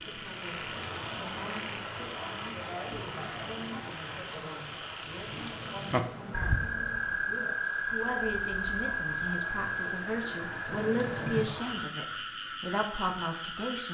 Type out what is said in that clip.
Huh. Whoever is intermittent in his practice of virtue will live to be ashamed of it. Without prognostication,